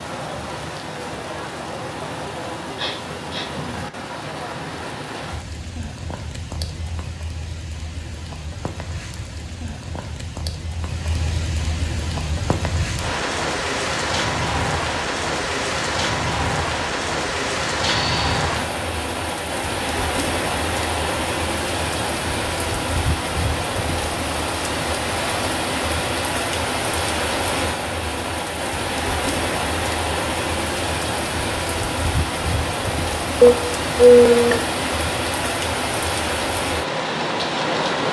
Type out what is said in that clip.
(no speech)